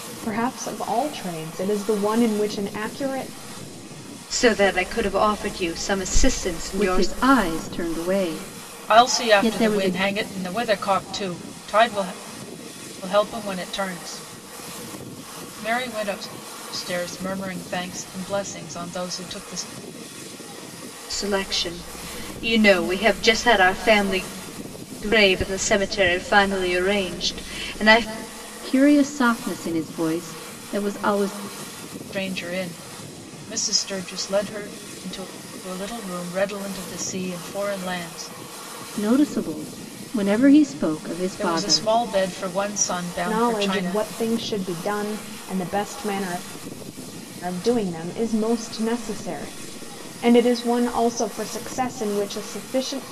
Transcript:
Perhaps of all trades, it is the one in which an accurate... So that I could have offered you some assistance in with yours. His eyes turned away. I'll see after the wind, hang it, and the weathercock too. Tide will help him when it turns. Mary went upstairs, murmuring thanks and blessings on those who took this selection. You know, we have just had our family grave in the cemetery finally arranged, and I... Curious softness in his voice that was always... stranger in. Mrs. Sturgis led her into a little room redolent of the sea and foreign lands. Noticeable, whenever he spoke of his father. There was a small bed for one son bound for China. Knowledge of what things should be done and the best manner of doing them is most necessary, and it is one also for success in which a sufficient